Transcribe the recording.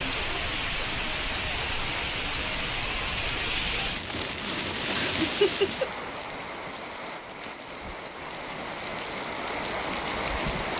(no speech)